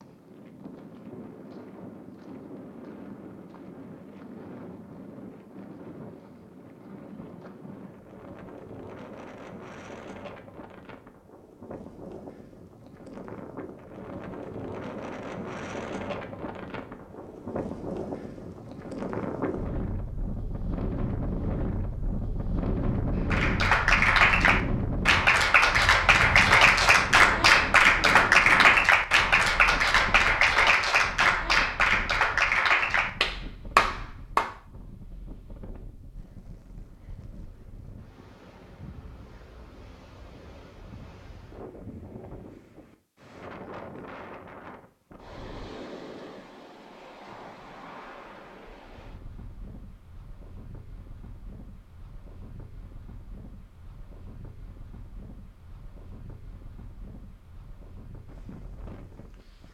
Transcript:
(no speech)